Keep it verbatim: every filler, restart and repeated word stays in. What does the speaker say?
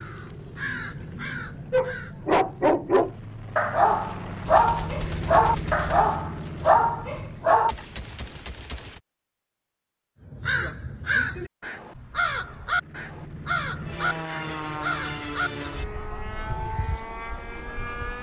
(no speech)